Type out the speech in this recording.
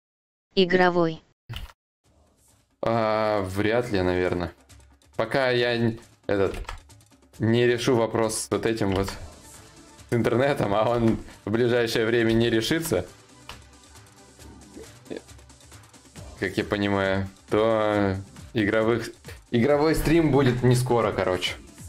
Игровой. Вряд ли, наверное. Пока я не решу вопрос с вот этим вот с интернетом, а он в ближайшее время не решится, как я понимаю, то игровой стрим будет не скоро, короче.